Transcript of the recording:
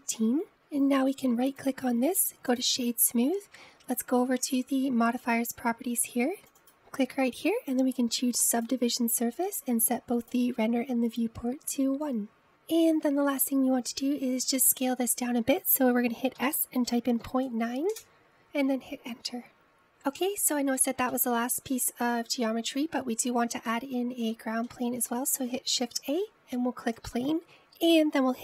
15. And now we can right click on this, go to Shade Smooth. Let's go over to the modifiers properties here. Click right here, and then we can choose Subdivision Surface and set both the render and the viewport to 1. And then the last thing we want to do is just scale this down a bit. So we're going to hit S and type in 0.9 and then hit enter. Okay, so I know I said that was the last piece of geometry, but we do want to add in a ground plane as well. So hit Shift A and we'll click plane, and then we'll hit